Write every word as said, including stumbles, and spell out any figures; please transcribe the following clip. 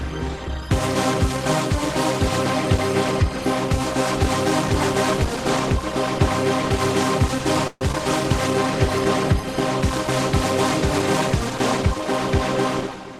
(no speech)